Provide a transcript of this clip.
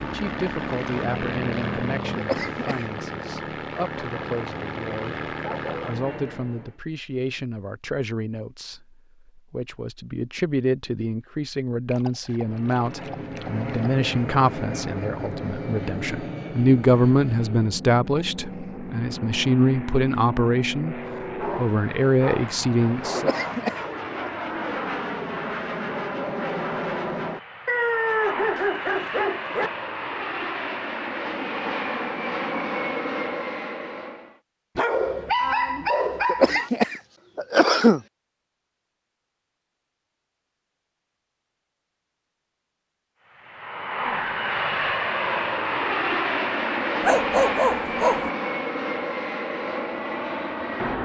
Chief difficulty apprehended in connection with finances up to the close of the war resulted from the depreciation of our treasury notes, which was to be attributed to the increasing redundancy and amount and the diminishing confidence in their ultimate redemption. A new government has been established and its machinery put in operation over an area exceeding